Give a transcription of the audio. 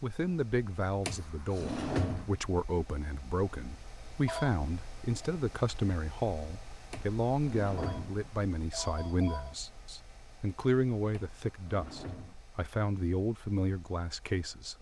Within the big valves of the door, which were open and broken, we found, instead of the customary hall, a long gallery lit by many side windows. And clearing away the thick dust, I found the old familiar glass cases